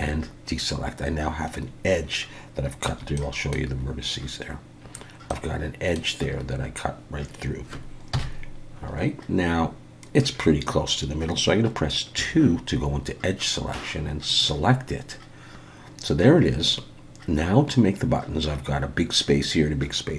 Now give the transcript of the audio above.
and deselect. I now have an edge that I've cut through. I'll show you the vertices there. I've got an edge there that I cut right through. All right, now it's pretty close to the middle, so I'm going to press 2 to go into edge selection and select it. So there it is. Now to make the buttons, I've got a big space here and a big space